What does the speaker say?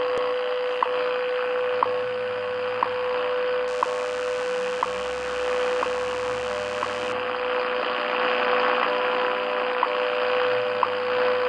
(no speech)